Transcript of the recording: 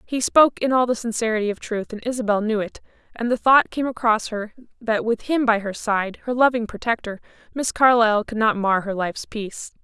He spoke in all the sincerity of truth, and Isabel knew it, and the thought came across her that with him by her side, her loving protector, Miss Carlyle could not mar her life's peace.